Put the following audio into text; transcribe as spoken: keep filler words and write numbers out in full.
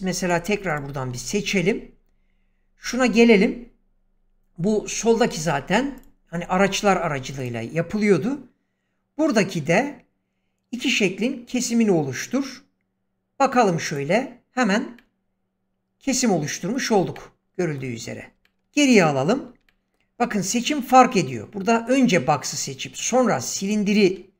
Mesela tekrar buradan bir seçelim. Şuna gelelim. Bu soldaki zaten hani araçlar aracılığıyla yapılıyordu. Buradaki de iki şeklin kesimini oluştur. Bakalım şöyle. Hemen kesim oluşturmuş olduk. Görüldüğü üzere. Geriye alalım. Bakın seçim fark ediyor. Burada önce box'ı seçip sonra silindiri